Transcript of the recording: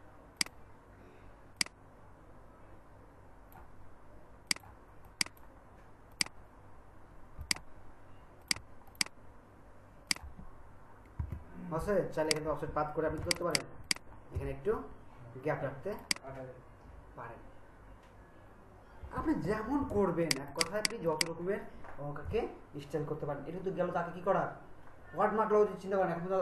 আছে চাইলে এখানে অফসেট পাথ করে আপনি করতে পারেন, এখানে একটু গ্যাপ রাখতে পারেন। আপনি যেমন করবেন, এক কথায় আপনি যত রকমের অঙ্ককে স্টাইল করতে পারেন। এটা তো গেল তাকে কি করার ওয়ার্ড মার্ক চিন্তা করেন। এখন